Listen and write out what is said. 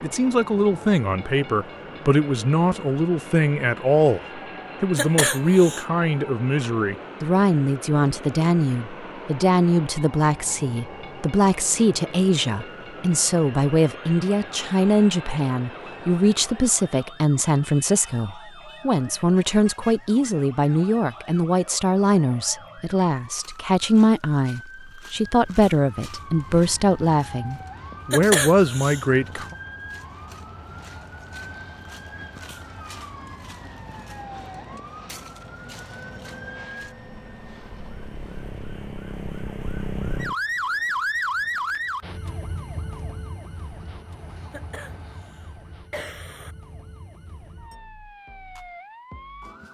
It seems like a little thing on paper, but it was not a little thing at all. It was the most real kind of misery. The Rhine leads you on to the Danube to the Black Sea to Asia, and so by way of India, China, and Japan, you reach the Pacific and San Francisco, whence one returns quite easily by New York and the White Star liners. At last, catching my eye, she thought better of it and burst out laughing. Where was my great...